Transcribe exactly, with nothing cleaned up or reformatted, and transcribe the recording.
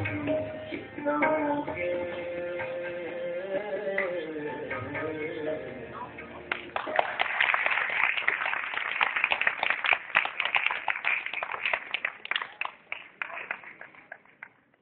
(no speech)